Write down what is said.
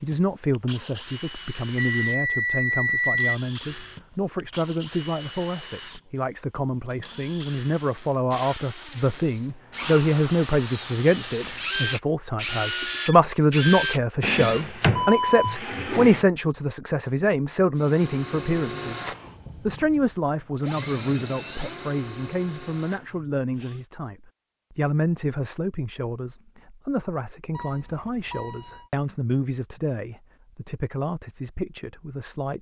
He does not feel the necessity for becoming a millionaire to obtain comforts like the Alimentive, nor for extravagances like the Thoracic. He likes the commonplace things and is never a follower after the thing, though he has no prejudices against it, as the fourth type has. The muscular does not care for show, and except when essential to the success of his aim, seldom does anything for appearances. The strenuous life was another of Roosevelt's pet phrases and came from the natural learnings of his type. The Alimentive has sloping shoulders, and the Thoracic inclines to high shoulders. Down to the movies of today, the typical artist is pictured with a slight